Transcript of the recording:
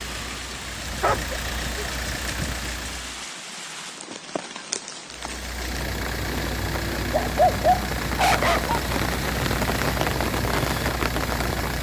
(no speech)